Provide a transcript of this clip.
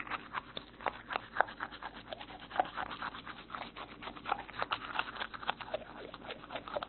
(no speech)